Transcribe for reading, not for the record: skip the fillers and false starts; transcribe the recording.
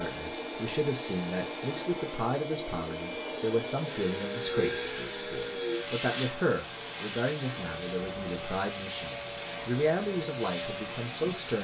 We should have seen that, mixed with the pride of his poverty, there was some feeling of disgrace with those poor, but that with her, regarding this matter, there was neither pride nor shame. The realities of life had become so stern